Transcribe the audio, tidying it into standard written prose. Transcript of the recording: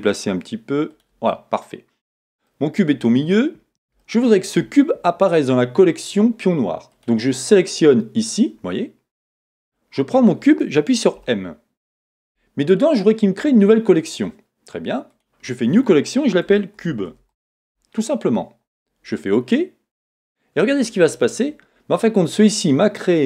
Placer un petit peu. Voilà, parfait. Mon cube est au milieu. Je voudrais que ce cube apparaisse dans la collection pion noir. Donc je sélectionne ici, vous voyez. Je prends mon cube, j'appuie sur M. Mais dedans, je voudrais qu'il me crée une nouvelle collection. Très bien. Je fais New Collection et je l'appelle cube. Tout simplement. Je fais OK. Et regardez ce qui va se passer. En fin de compte, celui-ci m'a créé